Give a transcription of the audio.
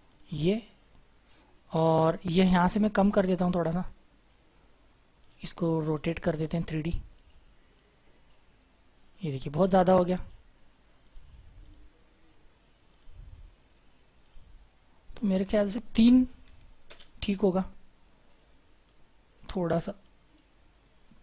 ये, और ये यहाँ से मैं कम कर देता हूँ थोड़ा सा, इसको रोटेट कर देते हैं 3D। ये देखिए बहुत ज़्यादा हो गया, तो मेरे ख्याल से 3 ठीक होगा। थोड़ा सा